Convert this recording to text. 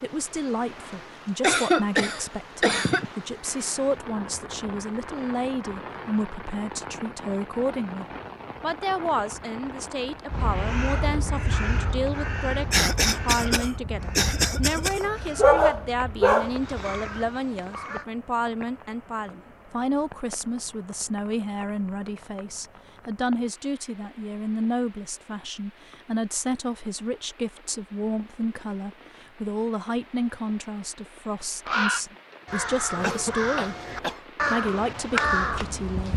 It was delightful, and just what Maggie expected. The gypsies saw at once that she was a little lady and were prepared to treat her accordingly. But there was in the state a power more than sufficient to deal with Protector and Parliament together. Never in our history had there been an interval of 11 years between Parliament and Parliament. Fine old Christmas, with the snowy hair and ruddy face, had done his duty that year in the noblest fashion, and had set off his rich gifts of warmth and colour, with all the heightening contrast of frost and snow. It was just like a story. Maggie liked to be called Pretty Lady.